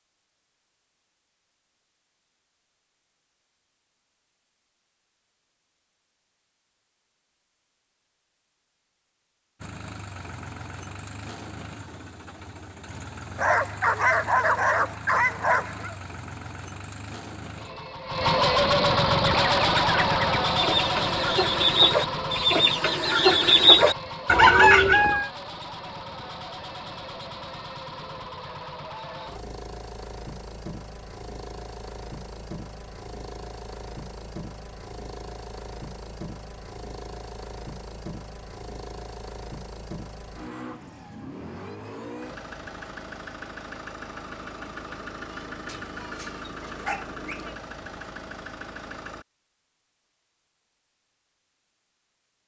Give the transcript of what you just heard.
(no speech)